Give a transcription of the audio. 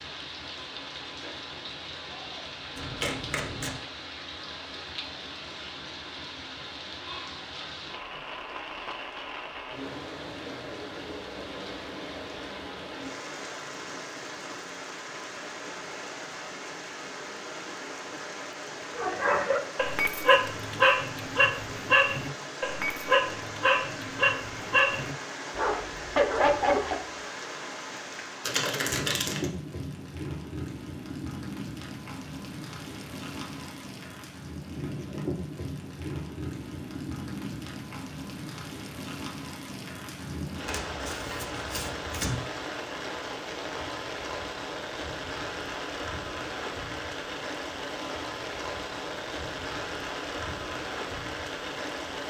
(no speech)